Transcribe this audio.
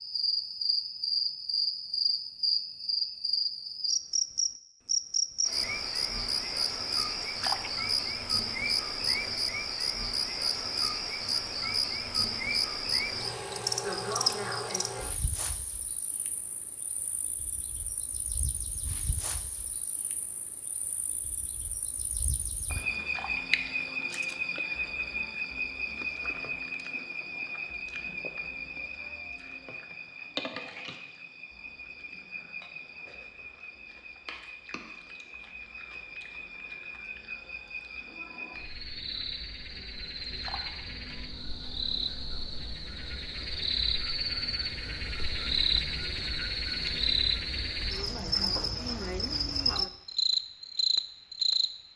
(no speech)